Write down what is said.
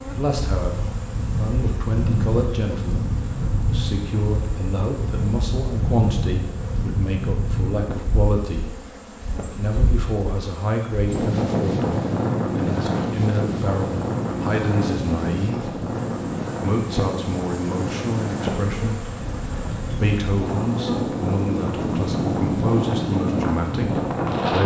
At last, however, a band of 20 coloured gentlemen was secured in the hope that muscle and quantity would make up for lack of quality. Never before has a high grade pepper filter been in such imminent peril. Haydn's is naive, Mozart's more emotional in expression, Beethoven's, among that of classical composers, the most dramatic,